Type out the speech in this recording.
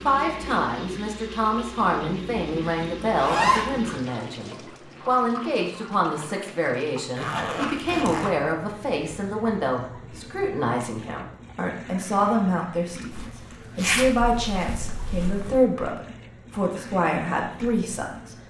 5 times Mr. Thomas Harmon vainly rang the bell at the Windsor mansion. While engaged upon the 6th variation, he became aware of a face in the window, scrutinizing him. And saw them mount their steeds. And here by chance came the 3rd brother, for the squire had 3 sons,